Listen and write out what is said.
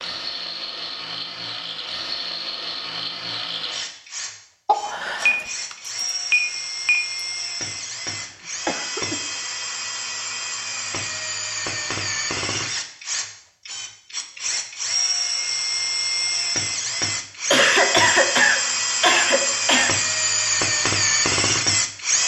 (no speech)